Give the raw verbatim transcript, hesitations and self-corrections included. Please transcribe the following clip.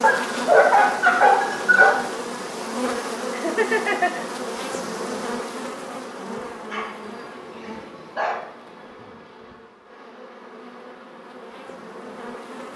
(no speech)